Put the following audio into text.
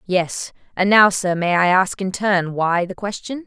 Yes, and now, sir, may I ask in turn why the question?